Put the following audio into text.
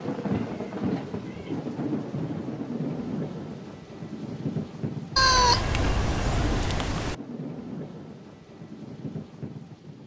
(no speech)